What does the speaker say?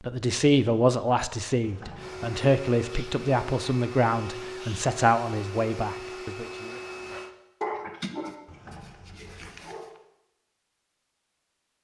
But the deceiver was at last deceived, and Hercules picked up the apples from the ground and set out on his way back.